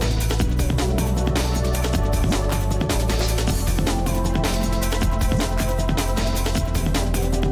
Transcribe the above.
(no speech)